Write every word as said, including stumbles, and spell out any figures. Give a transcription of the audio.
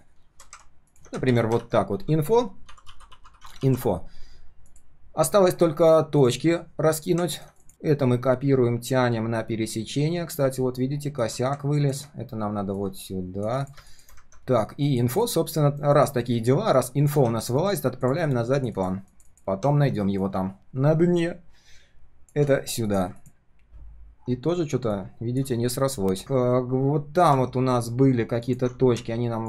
Например, вот так вот. Инфо. Инфо. Осталось только точки раскинуть. Это мы копируем, тянем на пересечение. Кстати, вот видите, косяк вылез. Это нам надо вот сюда. Так, и инфо, собственно, раз такие дела, раз инфо у нас вылазит, отправляем на задний план. Потом найдем его там на дне. Это сюда. И тоже что-то, видите, не срослось. Вот там вот у нас были какие-то точки, они нам